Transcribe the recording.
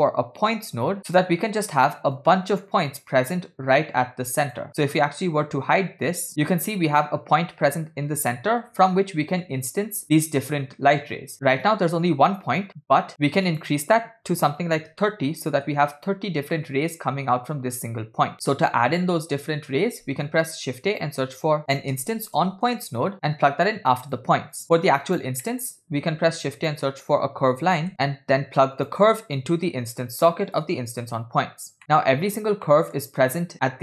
for a points node so that we can just have a bunch of points present right at the center. So if we actually were to hide this, you can see we have a point present in the center from which we can instance these different light rays. Right now there's only 1 point, but we can increase that to something like 30 so that we have 30 different rays coming out from this single point. So to add in those different rays, we can press Shift A and search for an instance on points node and plug that in after the points. For the actual instance, we can press Shift A and search for a curve line and then plug the curve into the instance socket of the instance on points. Now every single curve is present at the